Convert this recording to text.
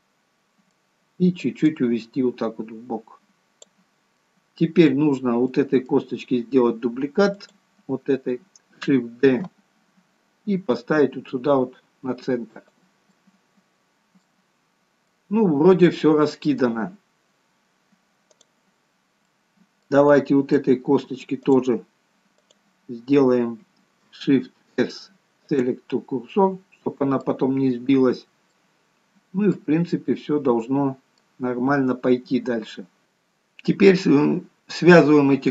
И чуть-чуть увести вот так вот в бок. Теперь нужно вот этой косточки сделать дубликат. Вот этой Shift-D. И поставить вот сюда вот на центр. Ну, вроде все раскидано. Давайте вот этой косточки тоже сделаем Shift-S, Select to Cursor, чтобы она потом не сбилась. Ну и в принципе все должно нормально пойти дальше. Теперь связываем эти